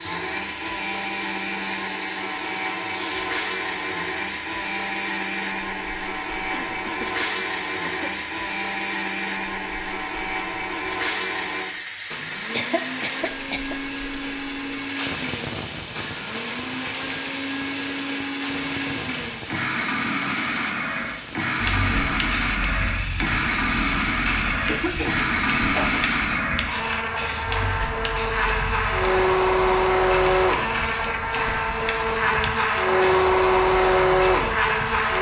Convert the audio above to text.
(no speech)